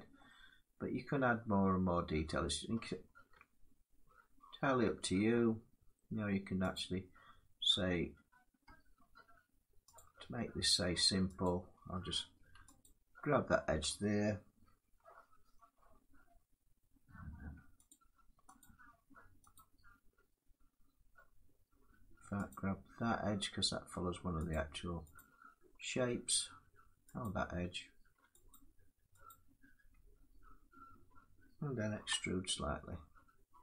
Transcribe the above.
but you can add more and more detail. It's entirely up to you. You know, you can actually say, to make this say simple, I'll just grab that edge there, grab that edge because that follows one of the actual shapes. Oh, that edge, and then extrude slightly.